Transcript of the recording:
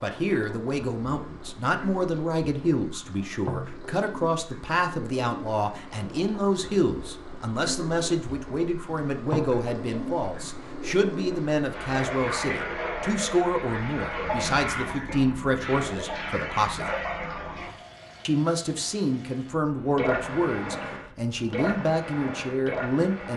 But here the Wago Mountains, not more than ragged hills to be sure, cut across the path of the outlaw, and in those hills, unless the message which waited for him at Wago had been false, should be the men of Caswell City, 20 or more, besides the 15 fresh horses for the posse. She must have seen confirmed Wardrop's words, and she leaned back in her chair, limp and